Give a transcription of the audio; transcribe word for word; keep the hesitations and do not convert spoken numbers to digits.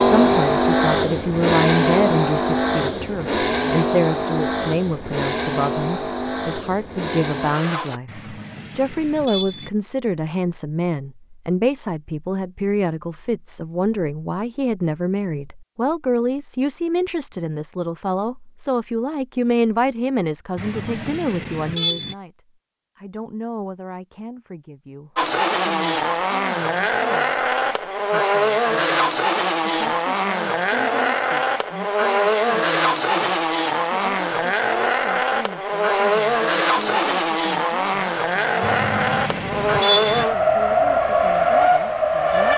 Sometimes he thought that if he were lying dead under six feet of turf, and Sarah Stewart's name were pronounced above him, his heart would give a bound of life. Geoffrey Miller was considered a handsome man, and Bayside people had periodical fits of wondering why he had never married. "Well, girlies, you seem interested in this little fellow, so if you like, you may invite him and his cousin to take dinner with you on New Year's night." "I don't know whether I can forgive you."